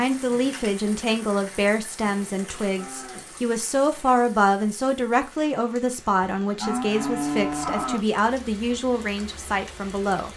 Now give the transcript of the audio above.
Behind the leafage and tangle of bare stems and twigs, he was so far above and so directly over the spot on which his gaze was fixed as to be out of the usual range of sight from below.